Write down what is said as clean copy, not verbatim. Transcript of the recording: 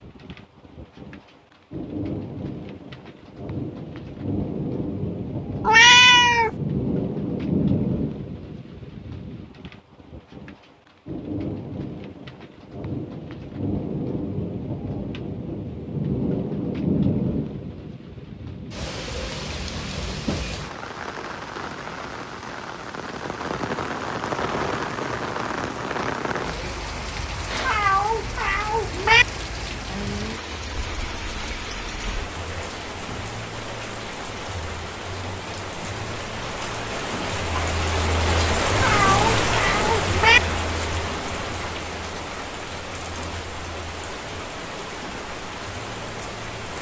(no speech)